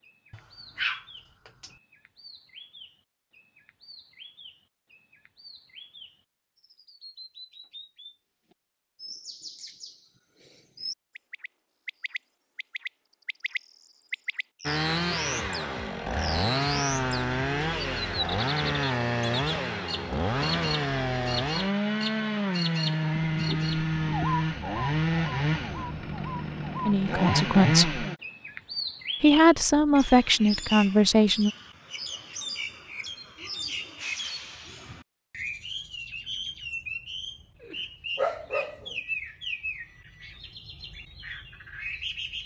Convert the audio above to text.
Any consequence. He had some affectionate conversation.